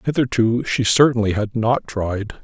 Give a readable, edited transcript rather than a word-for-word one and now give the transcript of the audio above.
Hitherto she certainly had not tried.